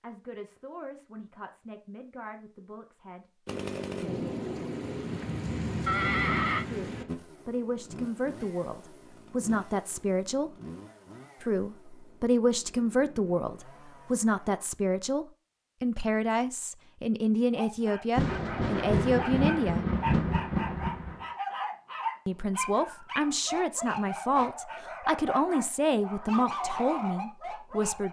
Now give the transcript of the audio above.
As good as Thor's when he caught Snake Midgard with the bullock's head. But he wished to convert the world. Was not that spiritual? True, but he wished to convert the world. Was not that spiritual? In paradise, in Indian Ethiopia, in Ethiopian India. Prince Wolf, I'm sure it's not my fault. I could only say what the monk told me, whispered